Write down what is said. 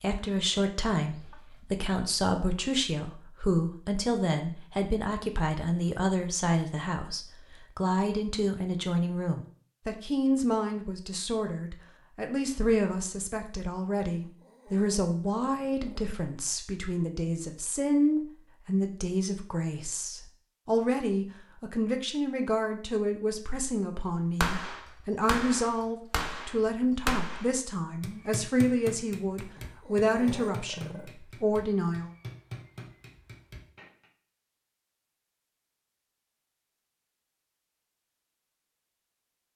After a short time, the Count saw Bertuccio, who, until then, had been occupied on the other side of the house, glide into an adjoining room. That Keen's mind was disordered, at least 3 of us suspected already. There is a wide difference between the days of sin and the days of grace. Already, a conviction in regard to it was pressing upon me, and I resolved to let him talk this time as freely as he would, without interruption or denial.